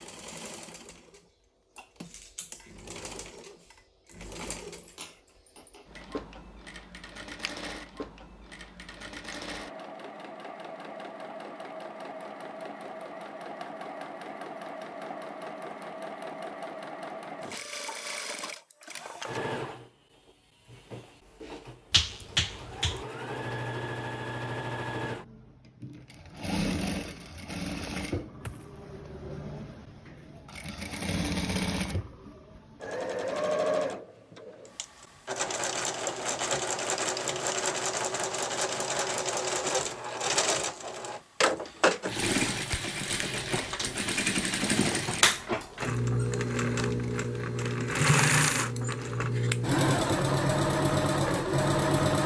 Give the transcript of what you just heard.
(no speech)